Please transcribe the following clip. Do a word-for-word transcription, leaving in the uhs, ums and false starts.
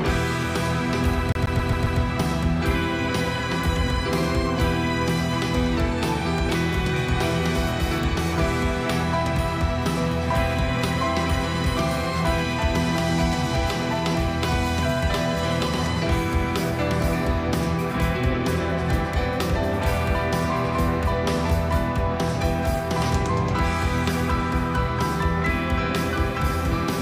(no speech)